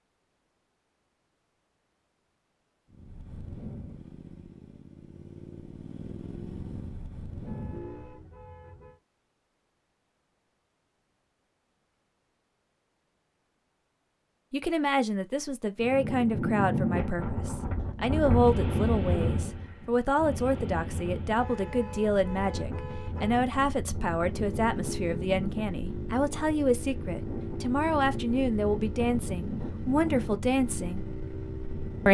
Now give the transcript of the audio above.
You can imagine that this was the very kind of crowd for my purpose. I knew of old its little ways, for with all its orthodoxy it dabbled a good deal in magic, and owed half its power to its atmosphere of the uncanny. I will tell you a secret. Tomorrow afternoon there will be dancing. Wonderful dancing.